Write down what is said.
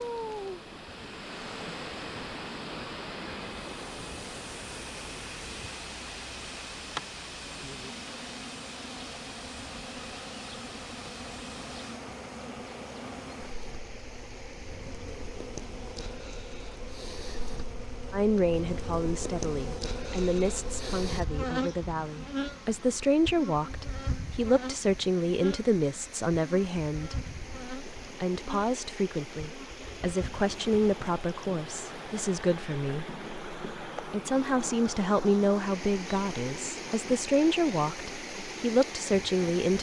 Fine rain had fallen steadily, and the mists hung heavy over the valley. As the stranger walked, he looked searchingly into the mists on every hand, and paused frequently, as if questioning the proper course. This is good for me. It somehow seems to help me know how big God is. As the stranger walked, he looked searchingly into